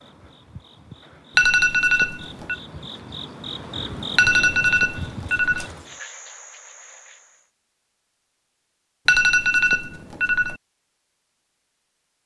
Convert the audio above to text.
(no speech)